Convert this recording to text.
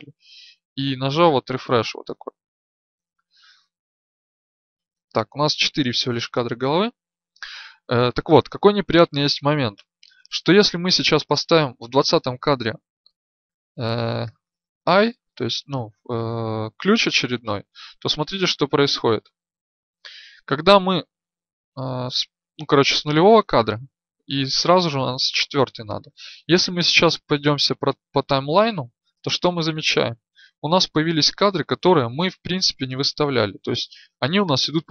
пользователя. И нажал вот рефреш вот такой. Так, у нас 4 всего лишь кадра головы. Так вот, какой неприятный есть момент. Что если мы сейчас поставим в 20 кадре I, то есть ключ очередной, то смотрите, что происходит. Когда мы, с нулевого кадра, и сразу же у нас 4 надо. Если мы сейчас пойдемся по таймлайну, то что мы замечаем? У нас появились кадры, которые мы в принципе не выставляли. То есть они у нас идут